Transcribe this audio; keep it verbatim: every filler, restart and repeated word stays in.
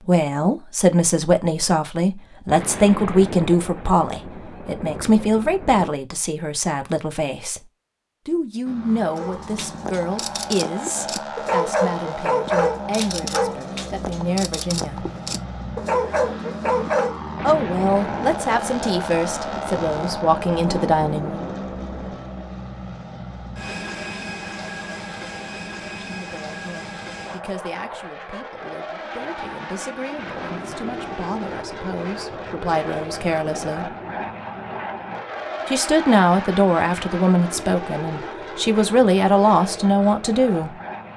"Well," said Missus Whitney softly, "let's think what we can do for Polly. It makes me feel very badly to see her sad little face." "Do you know what this girl is?" asked Madam Page in an angry whisper, stepping near Virginia. "Oh, well, let's have some tea first," said Rose, walking into the dining room. "Because the actual people are dirty and disagreeable, and it's too much bother, I suppose," replied Rose carelessly. She stood now at the door after the woman had spoken, and she was really at a loss to know what to do.